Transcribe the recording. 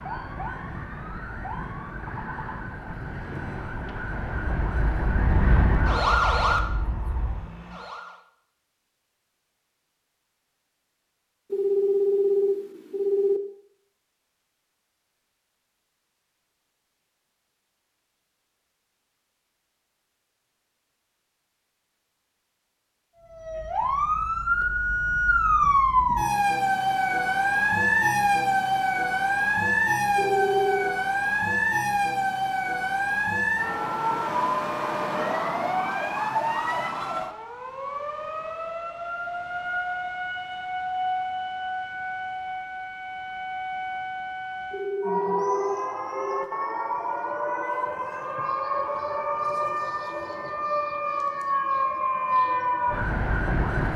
(no speech)